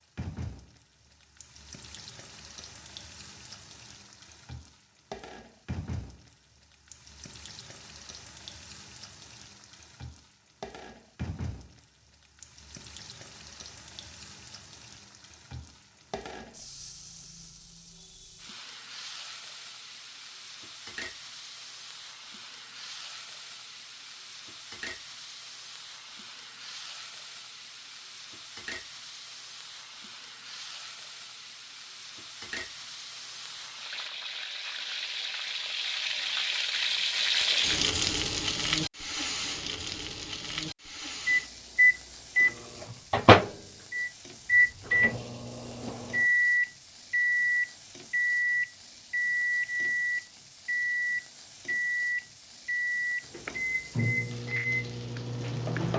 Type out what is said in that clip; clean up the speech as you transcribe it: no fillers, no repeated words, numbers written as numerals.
(no speech)